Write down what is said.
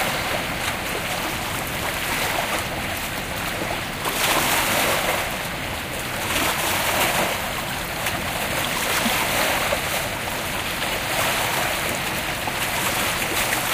(no speech)